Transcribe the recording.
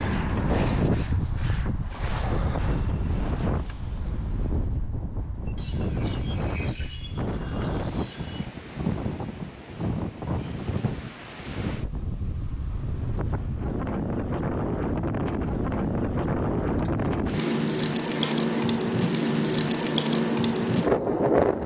(no speech)